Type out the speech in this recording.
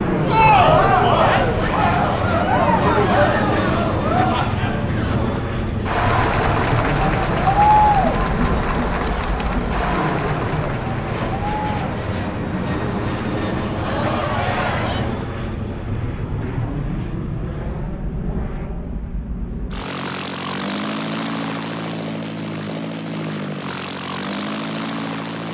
(no speech)